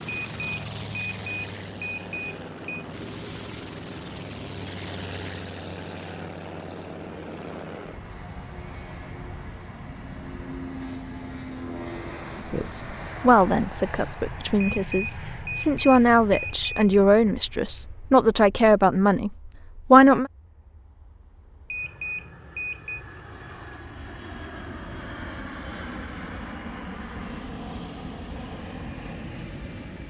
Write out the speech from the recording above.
Well then, said Cuthbert between kisses, since you are now rich, and your own mistress, not that I care about the money, why not